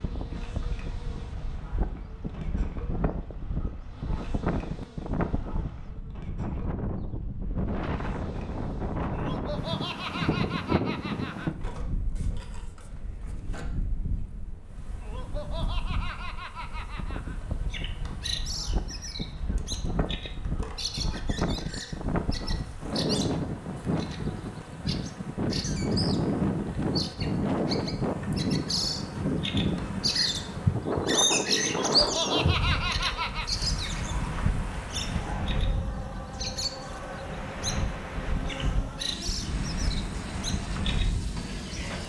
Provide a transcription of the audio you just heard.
(no speech)